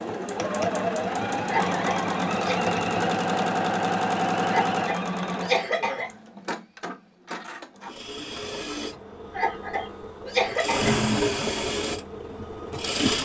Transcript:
(no speech)